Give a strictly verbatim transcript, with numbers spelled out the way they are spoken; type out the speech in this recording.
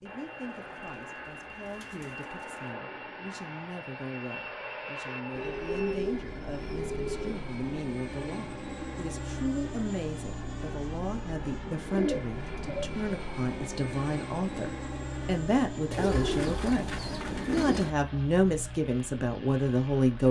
If we think of Christ as Paul here depicts him, we shall never go wrong. We shall never be in danger of misconstruing the meaning of the law. It is truly amazing that the law had the effrontery to turn upon its divine author, and that without a show of right. We ought to have no misgivings about whether the Holy Ghost